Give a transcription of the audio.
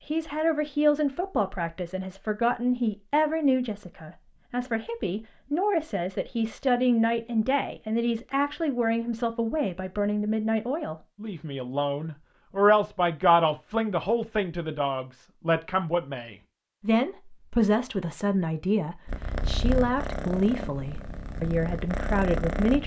He's head over heels in football practice and has forgotten he ever knew Jessica. As for Hippie, Nora says that he's studying night and day and that he's actually worrying himself away by burning the midnight oil. Leave me alone, or else, by God, I'll fling the whole thing to the dogs, let come what may. Then, possessed with a sudden idea, she laughed gleefully. The year had been crowded with many